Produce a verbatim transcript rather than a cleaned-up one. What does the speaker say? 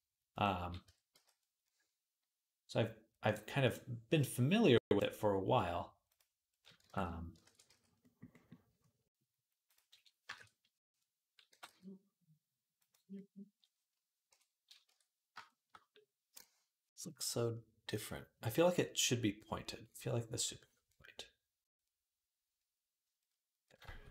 Um, so I've, I've kind of been familiar with it for a while. Um, this looks so different. I feel like it should be pointed. I feel like this should be